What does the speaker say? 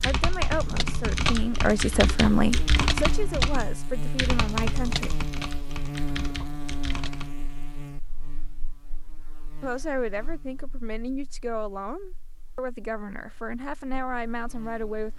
I've done my utmost, Sir King, Ursa said firmly, such as it was, for defeating on my country. Suppose I would ever think of permitting you to go alone? Or with the governor, for in half an hour I mount and ride away with